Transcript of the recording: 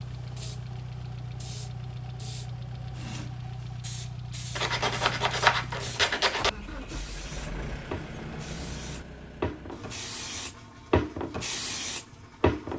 (no speech)